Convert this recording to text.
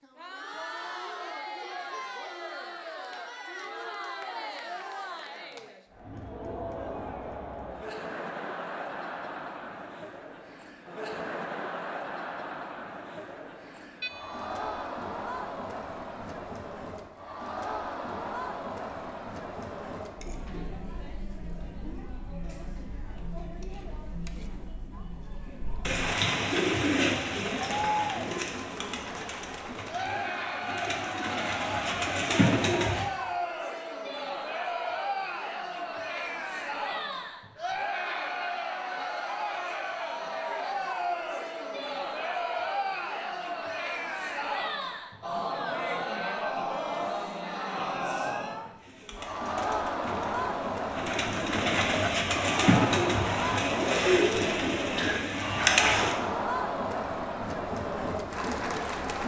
(no speech)